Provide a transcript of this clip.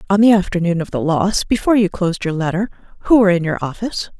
On the afternoon of the loss, before you closed your letter, who were in your office?